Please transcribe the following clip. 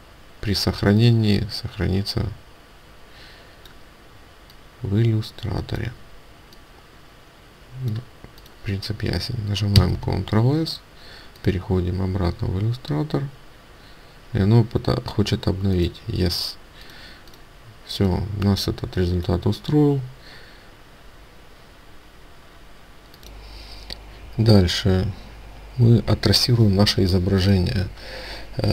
при сохранении сохранится в иллюстраторе. Принцип ясен. Нажимаем Ctrl-S, переходим обратно в иллюстратор, и оно хочет обновить. Yes. Все, нас этот результат устроил. Дальше мы оттрассируем наше изображение.